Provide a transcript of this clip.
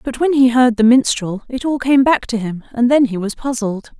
But when he heard the minstrel, it all came back to him, and then he was puzzled.